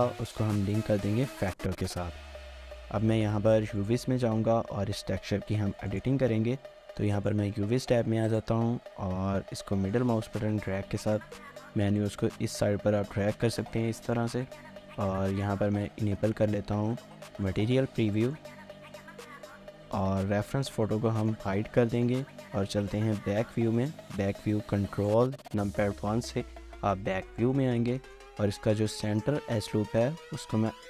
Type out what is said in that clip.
उसको हम लिंक कर देंगे फैक्टर के साथ। अब मैं यहाँ पर यूवीज में जाऊँगा और इस टेक्सचर की हम एडिटिंग करेंगे। तो यहाँ पर मैं यूवीज टैब में आ जाता हूँ और इसको मिडल माउस बटन ड्रैग के साथ मैन्यूज़ को इस साइड पर आप ड्रैग कर सकते हैं इस तरह से। और यहाँ पर मैं इनेबल कर लेता हूँ मटेरियल प्रीव्यू और रेफरेंस फ़ोटो को हम हाइड कर देंगे और चलते हैं बैक व्यू में। बैक व्यू कंट्रोल नंबर 1 से आप बैक व्यू में आएंगे और इसका जो सेंटर एज लूप है उसको मैं